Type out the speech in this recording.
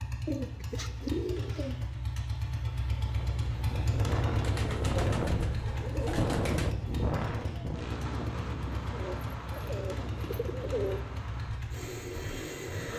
(no speech)